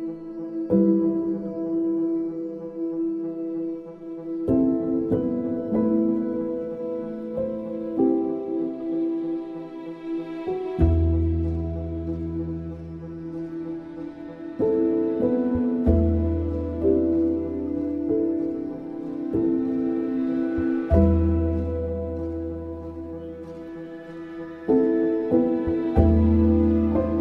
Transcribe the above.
(no speech)